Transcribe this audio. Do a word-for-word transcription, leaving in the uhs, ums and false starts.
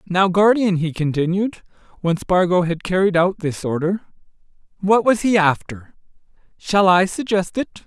Now, guardian, he continued, when Spargo had carried out this order, what was he after? Shall I suggest it?